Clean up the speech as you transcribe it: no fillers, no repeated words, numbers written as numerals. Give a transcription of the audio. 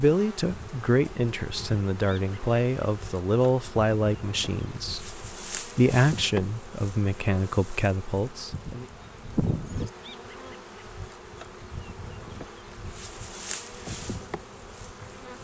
Billy took great interest in the darting play of the little fly-like machines, the action of mechanical catapults,